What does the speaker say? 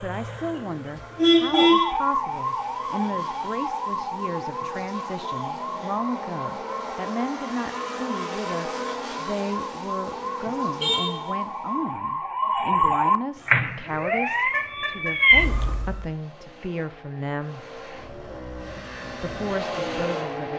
but I still wonder how it was possible in those graceless years of transition long ago that men did not see whither they were going and went on, in blindness, cowardice to their fate. Nothing to fear from them. The forced disposals of